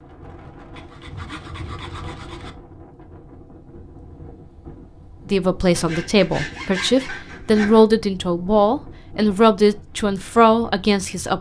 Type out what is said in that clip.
Diva placed on the table kerchief, then rolled it into a ball and rubbed it to and fro against his upper